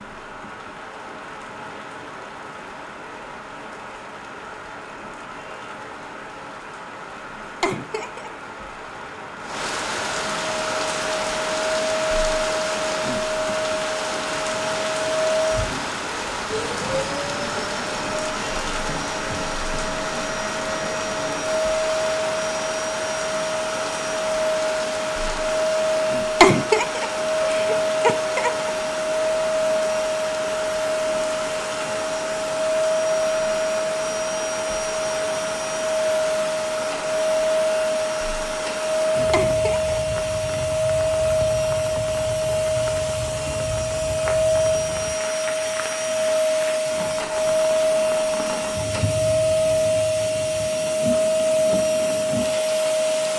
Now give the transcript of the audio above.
(no speech)